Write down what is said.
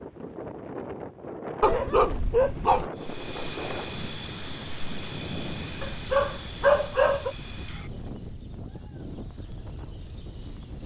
(no speech)